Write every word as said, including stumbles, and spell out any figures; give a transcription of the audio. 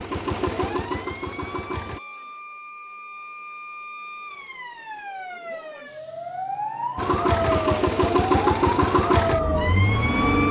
(no speech)